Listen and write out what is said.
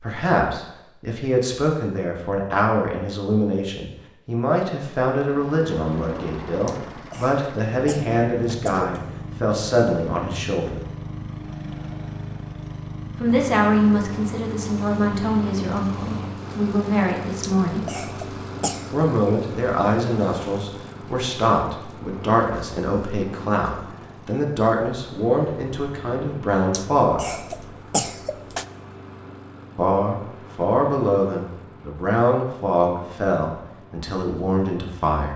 Perhaps if he had spoken there for an hour in his illumination he might have founded a religion on Ludgate Hill. But the heavy hand of his guide fell suddenly on his shoulder. From this hour you must consider the Signor Montoni as your uncle. We were married this morning. For a moment their eyes and nostrils were stopped with darkness and opaque cloud. Then the darkness warmed into a kind of brown fog. Far, far below them the brown fog fell until it warmed into fire.